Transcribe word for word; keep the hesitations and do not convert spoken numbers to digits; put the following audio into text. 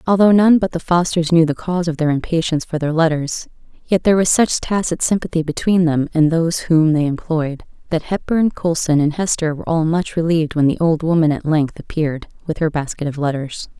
Although none but the Fosters knew the cause of their impatience for their letters, yet there was such tacit sympathy between them and those whom they employed, that Hepburn, Coulson, and Hester were all much relieved when the old woman at length appeared, with her basket of letters.